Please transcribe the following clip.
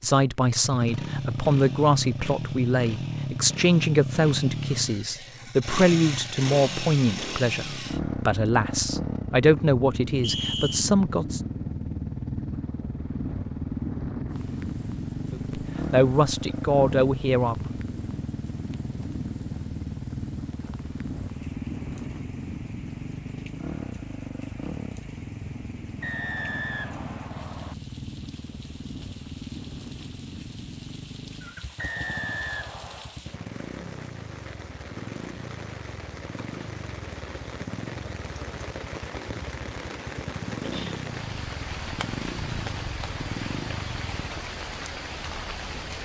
Side by side, upon the grassy plot we lay, exchanging 1,000 kisses, the prelude to more poignant pleasure. But alas, I don't know what it is, but some gods... Thou rustic god, oh hear up.